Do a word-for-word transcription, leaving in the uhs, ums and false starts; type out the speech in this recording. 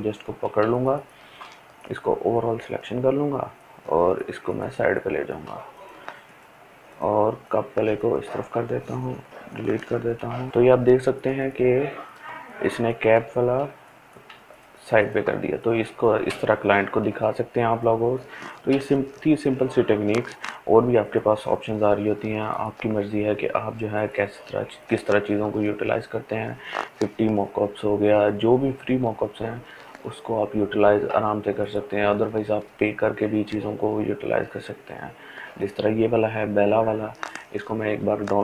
Just को पकड़ लूँगा, इसको ओवरऑल सिलेक्शन कर लूँगा और इसको मैं साइड पे ले जाऊँगा और कप वाले को इस तरफ कर देता हूँ, डिलीट कर देता हूँ। तो ये आप देख सकते हैं कि इसने कैप वाला साइड पे कर दिया। तो इसको इस तरह क्लाइंट को दिखा सकते हैं आप लोगों। तो ये सिंपल सिंपल सी टेक्निक्स, और भी आपके पास ऑप्शंस आ रही होती हैं, आपकी मर्ज़ी है कि आप जो है किस तरह किस तरह चीज़ों को यूटिलाइज़ करते हैं। फिफ्टी मॉकअप्स हो गया, जो भी फ्री मॉकअप्स हैं उसको आप यूटिलाइज़ आराम से कर सकते हैं। अदरवाइज़ आप पे करके भी चीज़ों को यूटिलाइज़ कर सकते हैं। जिस तरह ये वाला है बेला वाला, इसको मैं एक बार डाउन